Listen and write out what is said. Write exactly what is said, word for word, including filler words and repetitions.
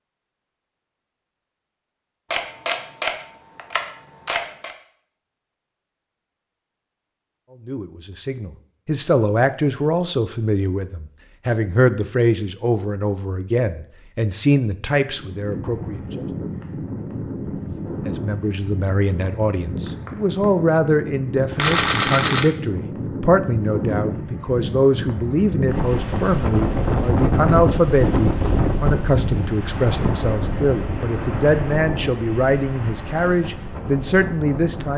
All knew it was a signal. His fellow actors were also familiar with them, having heard the phrases over and over again, and seen the types with their appropriate judgment. As members of the marionette audience, it was all rather indefinite and contradictory, partly, no doubt, because those who believe in it most firmly are the analphabeti, unaccustomed to express themselves clearly. But if the dead man shall be riding in his carriage, then certainly this time